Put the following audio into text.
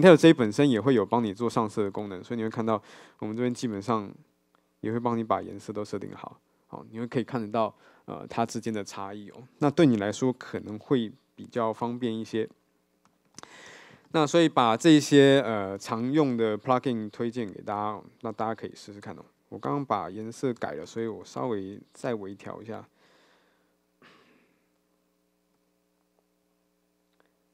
IntelliJ 本身也会有帮你做上色的功能，所以你会看到我们这边基本上也会帮你把颜色都设定好，你会可以看得到它之间的差异哦。那对你来说可能会比较方便一些。那所以把这些常用的 plugin 推荐给大家，那大家可以试试看哦。我刚刚把颜色改了，所以我稍微再微调一下。